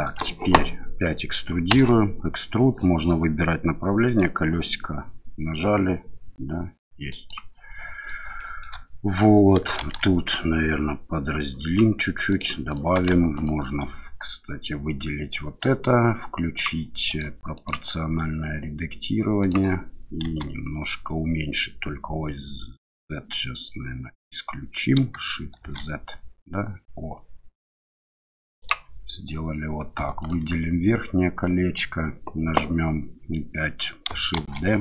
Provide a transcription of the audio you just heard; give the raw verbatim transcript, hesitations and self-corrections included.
Так, теперь опять экструдируем. Экструд. Можно выбирать направление. Колесико нажали. Да, есть. Вот. Тут, наверное, подразделим чуть-чуть. Добавим. Можно, кстати, выделить вот это. Включить пропорциональное редактирование. И немножко уменьшить только ось Z. Сейчас, наверное, исключим. Shift Z. Да? О. Сделали вот так. Выделим верхнее колечко. Нажмем опять Shift D.